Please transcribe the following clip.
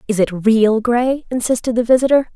Is it real gray? Insisted the visitor.